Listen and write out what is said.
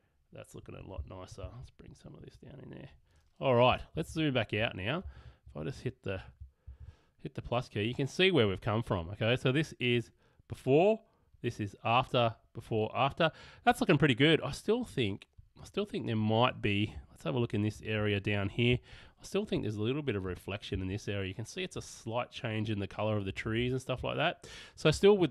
That's looking a lot nicer. Let's bring some of this down in there. All right, let's zoom back out now. If I just hit the plus key, you can see where we've come from. Okay, so this is before, this is after, before, after. That's looking pretty good. I still think there might be, let's have a look in this area down here. I still think there's a little bit of reflection in this area. You can see it's a slight change in the color of the trees and stuff like that. So still with